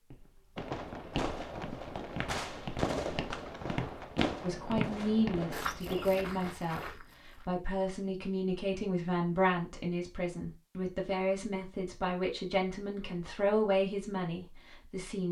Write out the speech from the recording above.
It was quite needless to degrade myself by personally communicating with Van Brandt in his prison. With the various methods by which a gentleman can throw away his money, the scene